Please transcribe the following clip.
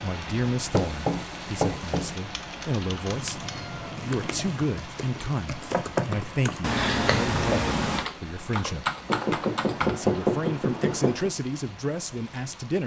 "My dear Miss Thorne," he said earnestly, in a low voice, "you are too good and kind, and I thank you very heartily for your friendship." As he refrained from eccentricities of dress when asked to dinner,